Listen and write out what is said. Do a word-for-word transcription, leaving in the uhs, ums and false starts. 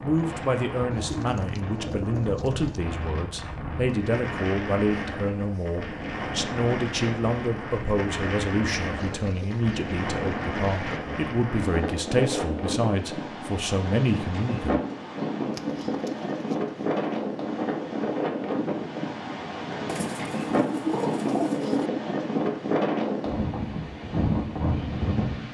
Moved by the earnest manner in which Belinda uttered these words, Lady Delacour rallied her no more, nor did she longer oppose her resolution of returning immediately to Oakley Park. It would be very distasteful, besides, for so many communicants.